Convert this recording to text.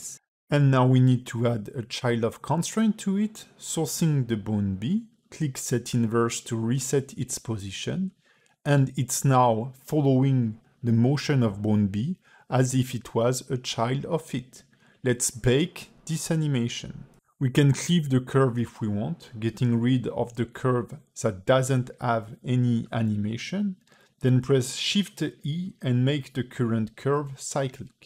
And now we need to add a child of constraint to it, sourcing the bone B, click set inverse to reset its position, and it's now following the motion of bone B as if it was a child of it. Let's bake this animation. We can cleave the curve if we want, getting rid of the curve that doesn't have any animation, then press Shift E and make the current curve cyclic.